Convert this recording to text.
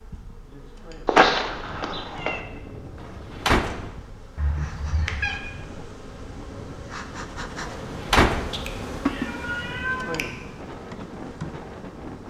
(no speech)